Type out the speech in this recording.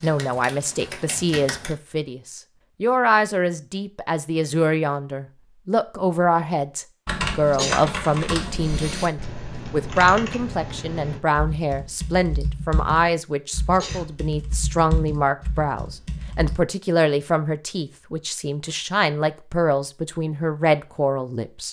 No, I mistake. The sea is perfidious. Your eyes are as deep as the azure yonder. Look over our heads. Girl of from 18 to 20, with brown complexion and brown hair, splendid from eyes which sparkled beneath strongly marked brows, and particularly from her teeth, which seemed to shine like pearls between her red coral lips.